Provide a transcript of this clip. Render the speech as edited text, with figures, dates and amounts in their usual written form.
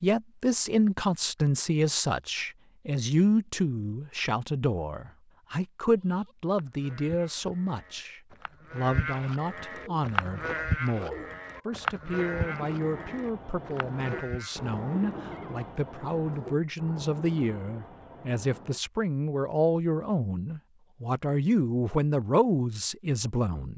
Yet this inconstancy is such as you too shalt adore. I could not love thee, dear, so much, loved I not honour more. First appear by your pure purple mantles known, like the proud virgins of the year, as if the spring were all your own. What are you when the rose is blown?